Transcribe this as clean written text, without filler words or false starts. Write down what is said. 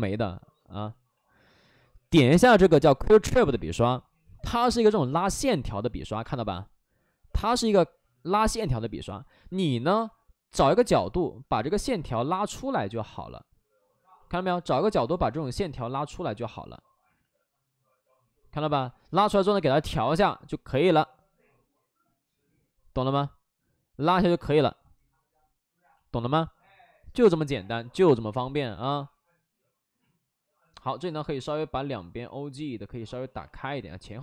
没的啊。点一下这个叫 Quick Trip 的笔刷，它是一个这种拉线条的笔刷，看到吧？它是一个拉线条的笔刷，你呢找一个角度把这个线条拉出来就好了，看到没有？找一个角度把这种线条拉出来就好了，看到吧？拉出来之后呢，给它调一下就可以了，懂了吗？拉一下就可以了，懂了吗？就这么简单，就这么方便啊！好，这里呢可以稍微把两边 OG 的可以稍微打开一点啊，前后。